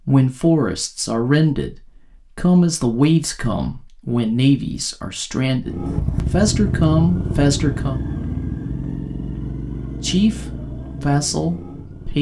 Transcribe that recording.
when forests are rended. Come as the waves come when navies are stranded. Faster come, faster come. Chief, vassal,